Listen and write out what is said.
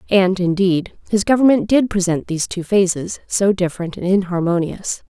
And, indeed, his government did present these two phases, so different and inharmonious.